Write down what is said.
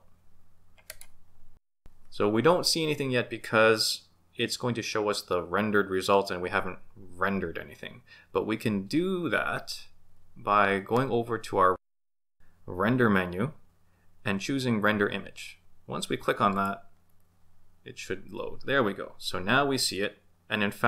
So we don't see anything yet because it's going to show us the rendered results and we haven't rendered anything. But we can do that by going over to our render menu and choosing render image. Once we click on that, it should load. There we go. So now we see it. And in fact,